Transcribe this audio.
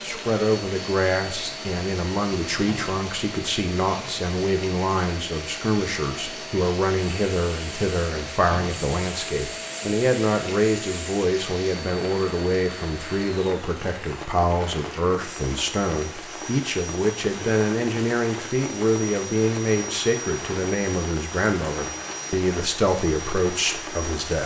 Spread over the grass and in among the tree trunks, you could see knots and waving lines of skirmishers who were running hither and thither and firing at the landscape. And he had not raised his voice when he had been ordered away from 3 little protective piles of earth and stone, each of which had been an engineering feat worthy of being made sacred to the name of his grandmother, the stealthy approach of his death.